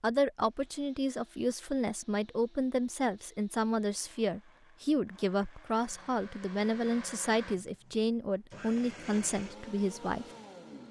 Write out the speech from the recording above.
other opportunities of usefulness might open themselves in some other sphere. He would give up Cross Hall to the benevolent societies if Jane would only consent to be his wife.